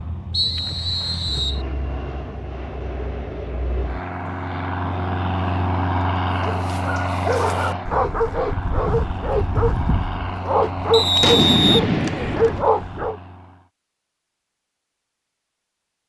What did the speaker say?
(no speech)